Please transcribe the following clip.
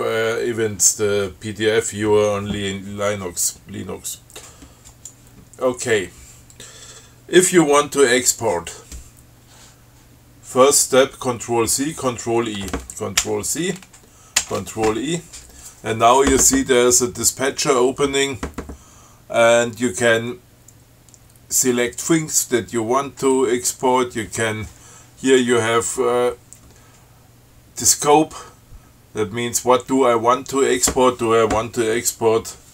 even the PDF viewer on Linux. Okay, if you want to export, first step, Control-C, Control-E, Control-C, Control-E, and now you see there's a dispatcher opening, and you can select things that you want to export. You can, here you have the scope. That means, what do I want to export? Do I want to export